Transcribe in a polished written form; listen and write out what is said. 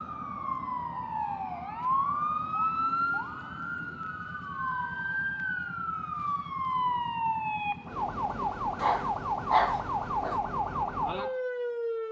(no speech)